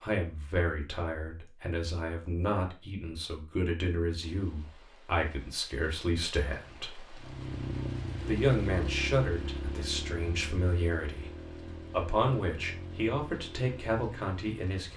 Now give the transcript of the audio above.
I am very tired, and as I have not eaten so good a dinner as you, I can scarcely stand." The young man shuddered at this strange familiarity, upon which he offered to take Cavalcanti in his